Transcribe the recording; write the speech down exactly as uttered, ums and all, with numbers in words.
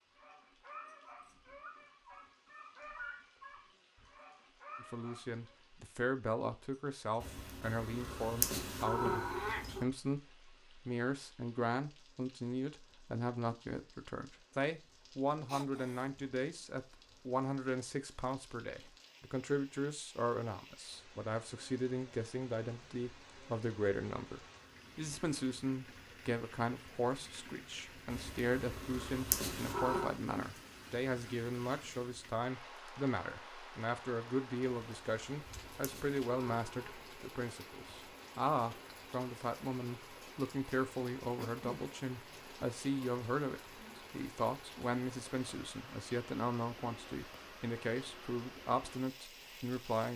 For Lucian, the fair Bella took herself and her lean forms out of the crimson. Mears and Gran continued and have not yet returned. They one hundred ninety days at one hundred six pounds per day. The contributors are anonymous, but I have succeeded in guessing the identity of the greater number. This is when Susan gave a kind of hoarse screech and stared at Lucian in a horrified manner. Day has given much of his time to the matter, and after a good deal of discussion, has pretty well mastered the principles. Ah, groaned the fat woman, looking carefully over her double chin. I see you have heard of it, he thought, when Missus Bensusan, as yet an unknown quantity in the case, proved obstinate in replying